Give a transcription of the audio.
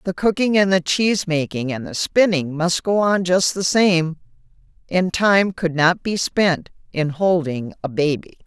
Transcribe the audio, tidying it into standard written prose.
The cooking and the cheese making and the spinning must go on just the same, and time could not be spent in holding a baby.